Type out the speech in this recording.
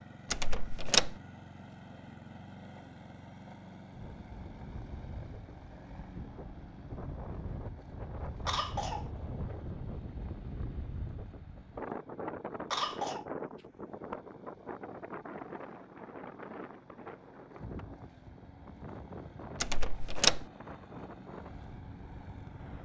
(no speech)